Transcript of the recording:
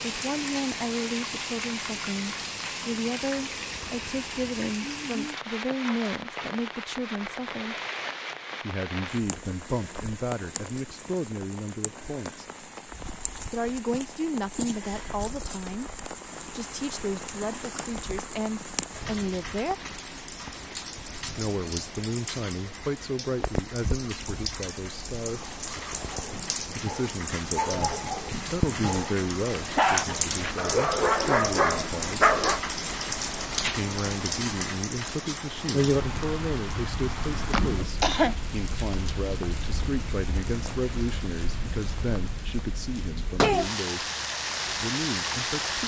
With one hand I relieve the children's suffering, with the other I take dividends from the very mills that make the children suffer." He had indeed been bumped and battered at an extraordinary number of points. "But are you going to do nothing but that all the time? Just teach those dreadful creatures and live there?" Nowhere was the moon shining quite so brightly as in Mr. Hoopdriver's star. The decision comes at last. "That'll do me very well," says Mr. Hoopdriver, firmly on the cards. He came round obediently and took his machine, and for a moment they stood face to face. He inclines rather to street fighting against revolutionaries, because then she could see him from the windows. The moon, and